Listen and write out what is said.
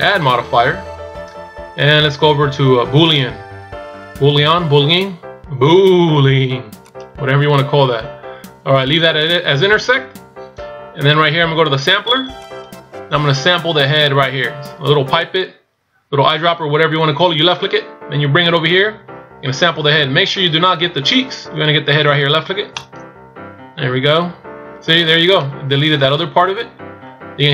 add modifier, and let's go over to Boolean, whatever you want to call that. All right, leave that as intersect, and then right here I'm gonna go to the sampler. And I'm gonna sample the head right here. A little pipe it, little eyedropper, whatever you want to call it. You left click it, then you bring it over here. You're gonna sample the head. Make sure you do not get the cheeks. You're gonna get the head right here. Left click it. There we go. See, there you go. Deleted that other part of it.